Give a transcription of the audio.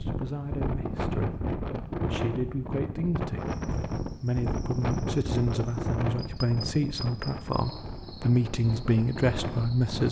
to preside over history, which she did with great dignity. Many of the prominent citizens of Athens occupying seats on the platform, the meetings being addressed by Messrs.